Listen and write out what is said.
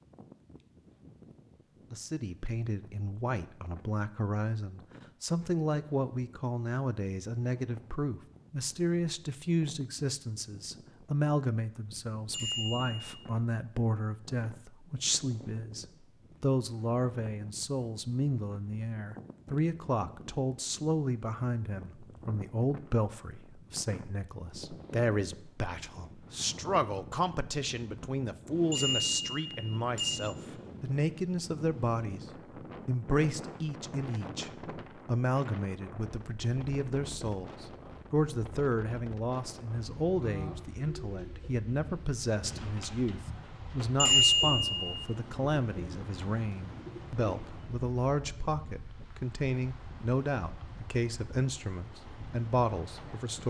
A city painted in white on a black horizon, something like what we call nowadays a negative proof. Mysterious diffused existences amalgamate themselves with life on that border of death which sleep is. Those larvae and souls mingle in the air. 3 o'clock tolled slowly behind him from the old belfry of St. Nicholas. There is battle, struggle, competition between the fools in the street and myself. The nakedness of their bodies, embraced each in each, amalgamated with the virginity of their souls. George III, having lost in his old age the intellect he had never possessed in his youth, was not responsible for the calamities of his reign. Belt with a large pocket containing, no doubt, a case of instruments and bottles of restored